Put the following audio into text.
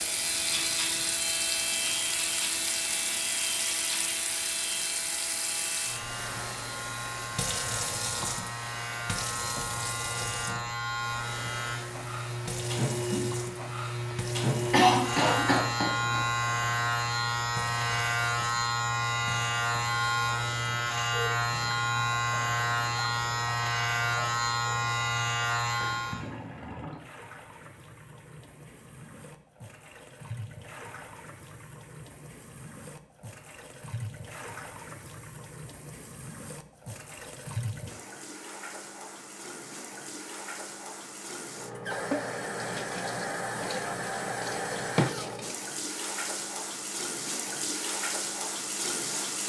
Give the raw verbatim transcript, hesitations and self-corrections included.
(no speech)